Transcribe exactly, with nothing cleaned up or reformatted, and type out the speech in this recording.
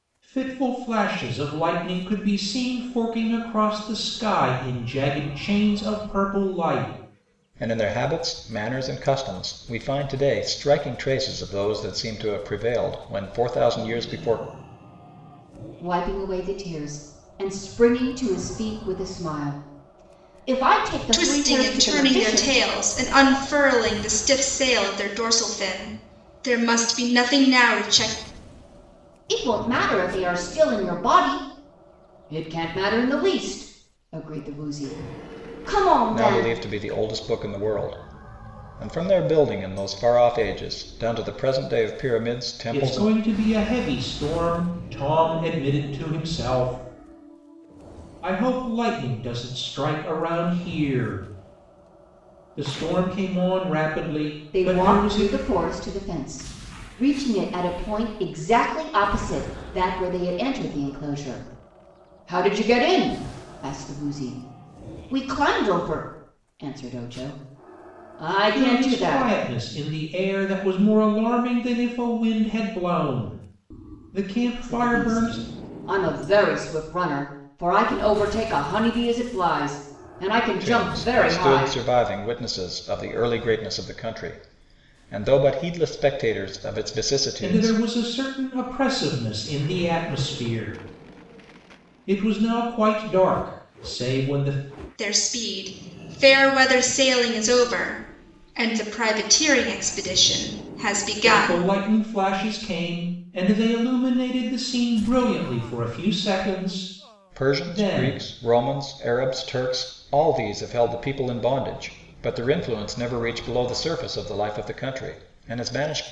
Fitful flashes of lightning could be seen forking across the sky in jagged chains of purple light. And in their habits, manners, and customs, we find today striking traces of those that seem to have prevailed when four thousand years before. Wiping away the tears and springing to his feet with a smile. If I take the twisting and turning their tails and unfurling the stiff sail of their dorsal fin, there must be nothing now to check. It won't matter if they are still in your body. It can't matter in the least, agreed the Woozy. Come on, then. Now believed to be the oldest book in the world. And from their building in those far-off ages, down to the present day of pyramids, temples... It's going to be a heavy storm, Tom admitted to himself. I hope lightning doesn't strike around here. The storm came on rapidly. They but walked through the forest to the fence, reaching it at a point exactly opposite that where they had entered the enclosure. How did you get in? Asked the Woozy. We climbed over, answered Ocho. I can't do that. There was quietness in the air that was more alarming than if a wind had blown. The campfire burns. I'm a very swift runner, for I can overtake a honeybee as it flies, and I can jump very high. Stood surviving witnesses of the early greatness of the country, and though but heedless spectators of its vicissitudes. And there was a certain oppressiveness in the atmosphere. It was now quite dark, save when the... Their speed, fair weather sailing is over, and the privateering expedition has begun. The lightning flashes came, and they illuminated the scene brilliantly for a few seconds. Persians, then, Greeks, Romans, Arabs, Turks, all these have held the people in bondage, but their influence never reached below the surface of the life of the country, and has vanished